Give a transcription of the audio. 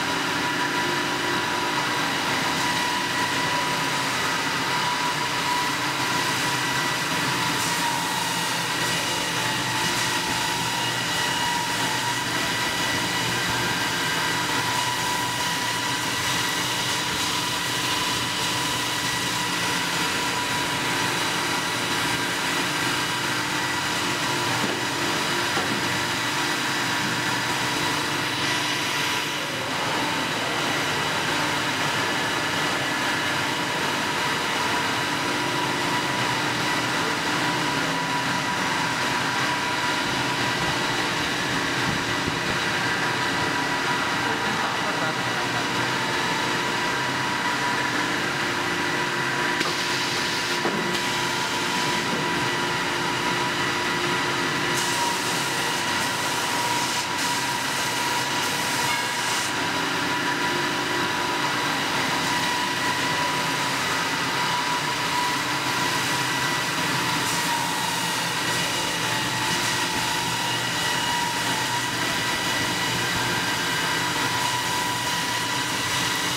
(no speech)